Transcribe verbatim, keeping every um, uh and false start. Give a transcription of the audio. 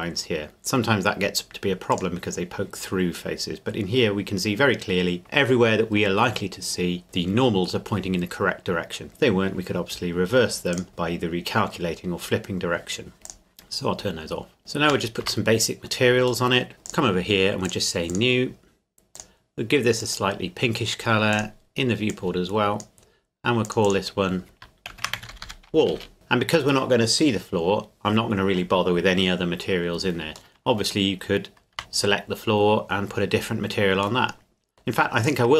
lines here. Sometimes that gets to be a problem because they poke through faces, but in here we can see very clearly everywhere that we are likely to see the normals are pointing in the correct direction. If they weren't, we could obviously reverse them by either recalculating or flipping direction. So I'll turn those off. So now we'll just put some basic materials on it. Come over here and we'll just say new. We'll give this a slightly pinkish colour in the viewport as well, and we'll call this one wall. And because we're not going to see the floor, I'm not going to really bother with any other materials in there. Obviously you could select the floor and put a different material on that. In fact, I think I will